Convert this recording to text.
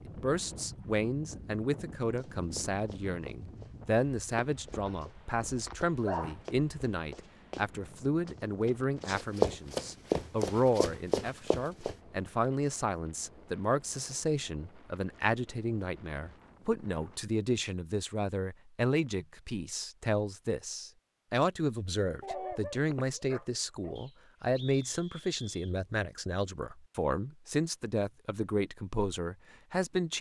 bursts, wanes, and with the coda comes sad yearning. Then the savage drama passes tremblingly into the night after fluid and wavering affirmations, a roar in F sharp, and finally a silence that marks the cessation of an agitating nightmare. Footnote to the addition of this rather elegiac piece tells this: I ought to have observed that during my stay at this school, I had made some proficiency in mathematics and algebra. Form, since the death of the great composer, has been